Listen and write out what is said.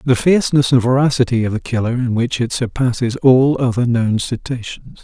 the fierceness and voracity of the killer in which it surpasses all other known cetaceans.